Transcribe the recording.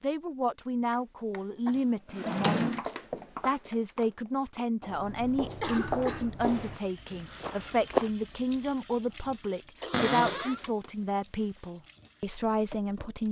They were what we now call limited monks. That is, they could not enter on any important undertaking affecting the kingdom or the public without consulting their people. Rising and putting